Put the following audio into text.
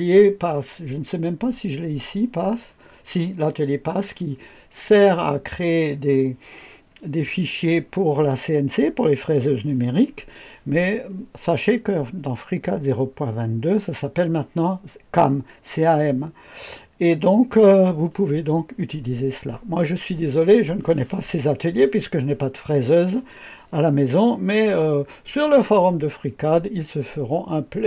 L'atelier PASS, je ne sais même pas si je l'ai ici, PASS. Si, l'atelier PASS qui sert à créer des fichiers pour la CNC, pour les fraiseuses numériques, mais sachez que dans FreeCAD 0.22, ça s'appelle maintenant CAM, C-A-M. Et donc, vous pouvez donc utiliser cela. Moi, je suis désolé, je ne connais pas ces ateliers puisque je n'ai pas de fraiseuse à la maison, mais sur le forum de FreeCAD, ils se feront un plaisir.